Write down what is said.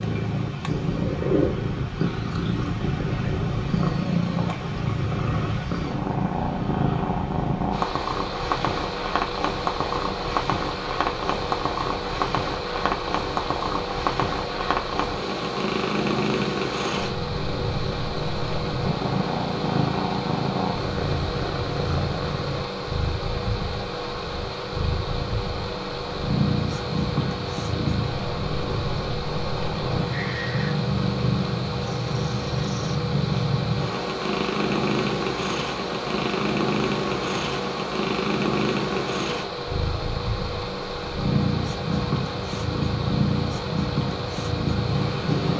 (no speech)